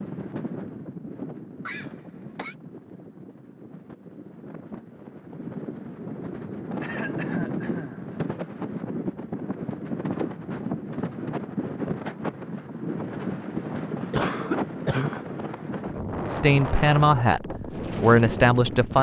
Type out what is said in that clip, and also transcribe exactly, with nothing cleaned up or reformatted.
Stained Panama hat, where an established defunct